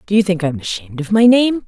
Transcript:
Do you think I'm ashamed of my name?